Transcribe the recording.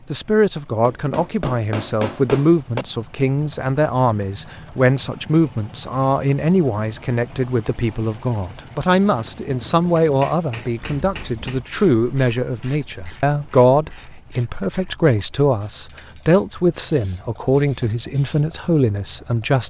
The Spirit of God can occupy himself with the movements of kings and their armies when such movements are in any wise connected with the people of God. But I must, in some way or other, be conducted to the true measure of nature. God, in perfect grace to us, dealt with sin according to his infinite holiness and justice.